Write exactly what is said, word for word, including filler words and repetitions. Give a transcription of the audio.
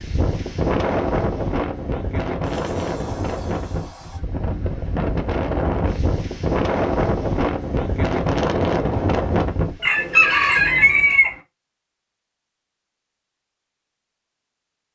(no speech)